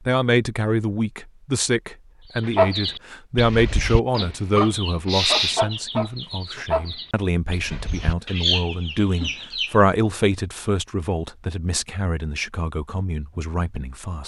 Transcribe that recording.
They are made to carry the weak, the sick, and the aged. They are made to show honor to those who have lost the sense even of shame. Madly impatient to be out in the world and doing, for our ill-fated first revolt that had miscarried in the Chicago Commune was ripening fast.